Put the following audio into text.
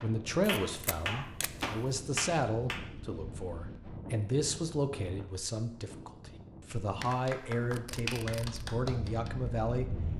When the trail was found, there was the saddle to look for, and this was located with some difficulty. For the high, arid tablelands bordering the Yakima Valley,